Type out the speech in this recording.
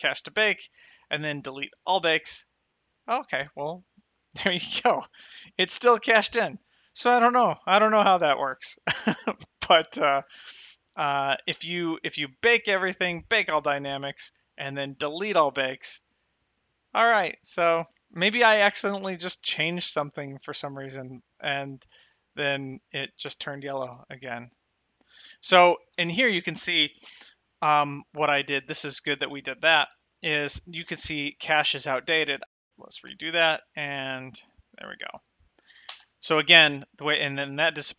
cache to bake, and then delete all bakes. Okay, well, there you go. It's still cached in. So I don't know how that works. But if you bake everything, bake all dynamics, and then delete all bakes, all right, so maybe I accidentally just changed something for some reason, and then it just turned yellow again. So in here you can see what I did. This is good that we did that. Is you can see cache is outdated. Let's redo that, and there we go. So again, the way, and then that